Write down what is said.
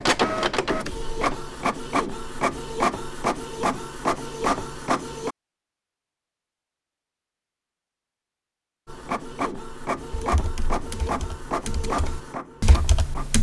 (no speech)